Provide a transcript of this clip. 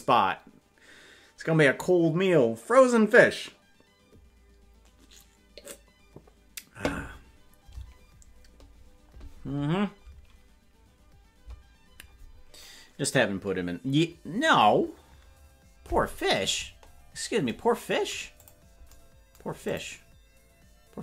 spot. It's gonna be a cold meal. Frozen fish. Just haven't put him in. No. Poor fish. Excuse me, poor fish? Poor fish.